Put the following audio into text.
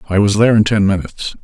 I was there in 10 minutes.